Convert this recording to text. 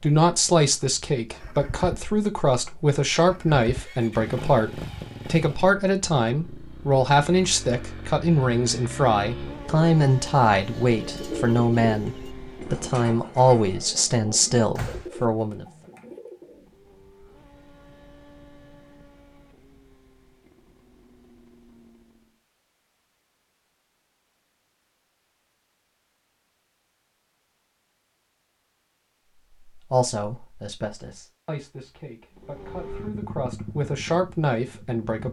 Do not slice this cake, but cut through the crust with a sharp knife and break apart. Take a part at a time, roll 1/2 inch thick, cut in rings and fry. Time and tide wait for no man, but time always stands still for a woman of Also, asbestos. Slice this cake, but cut through the crust with a sharp knife and break apart.